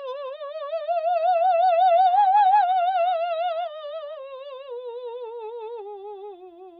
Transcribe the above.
(no speech)